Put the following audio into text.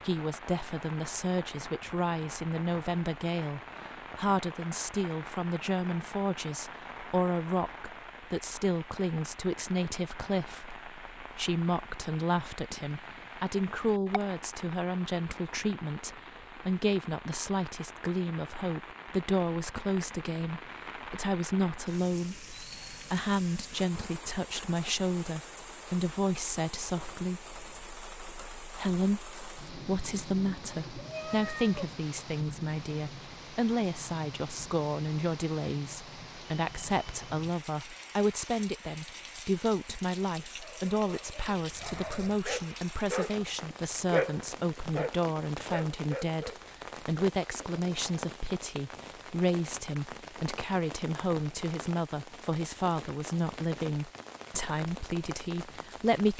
He was deafer than the surges which rise in the November gale, harder than steel from the German forges, or a rock that still clings to its native cliff. She mocked and laughed at him, adding cruel words to her ungentle treatment, and gave not the slightest gleam of hope. The door was closed again, but I was not alone. A hand gently touched my shoulder, and a voice said softly, "Helen, what is the matter? Now think of these things, my dear, and lay aside your scorn and your delays, and accept a lover. I would spend it then, devote my life and all its powers to the promotion and preservation." The servants opened the door and found him dead, and with exclamations of pity raised him and carried him home to his mother, for his father was not living. "Time," pleaded he, "let me